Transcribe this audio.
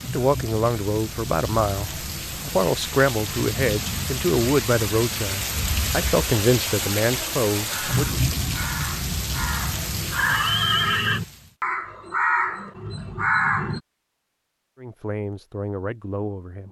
After walking along the road for about a mile, Poirot scrambled through a hedge into a wood by the roadside. I felt convinced that the man's clothes wouldn't. Flames throwing a red glow over him.